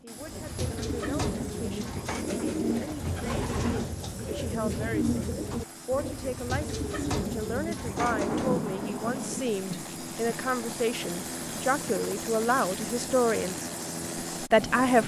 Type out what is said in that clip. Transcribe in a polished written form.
He would have been under no suspicion which he held very sacred, or to take a license, which a learned divine told me he once seemed, in a conversation, jocularly to allow to historians. That I have